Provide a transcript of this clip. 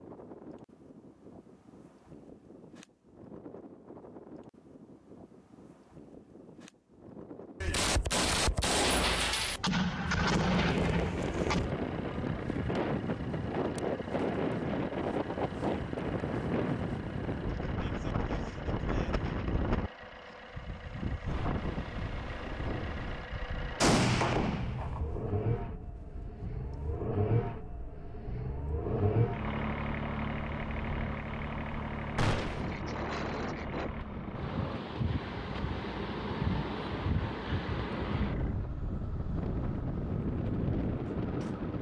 (no speech)